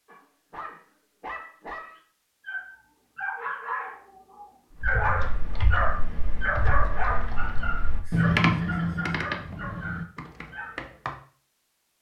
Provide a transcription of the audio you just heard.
(no speech)